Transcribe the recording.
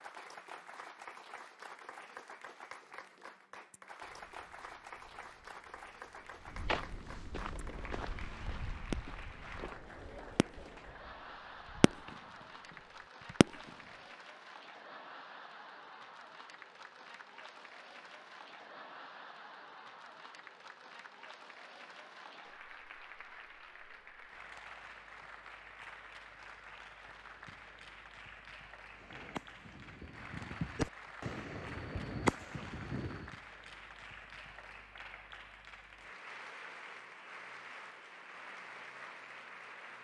(no speech)